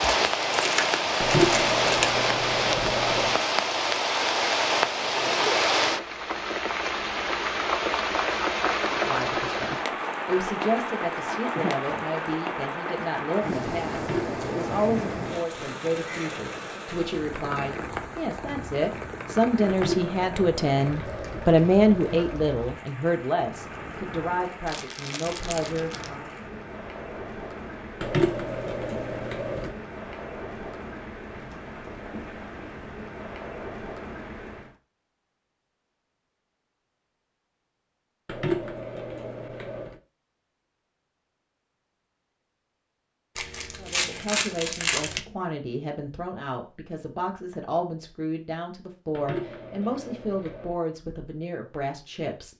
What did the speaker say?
It was suggested that the secret of it might be that he did not live in the past, but was always looking forward to a greater future, to which he replied, "Yes, that's it." Some dinners he had to attend, but a man who ate little and heard less could derive practically no pleasure from the calculations as to quantity had been thrown out because the boxes had all been screwed down to the floor and mostly filled with boards with a veneer of brass chips.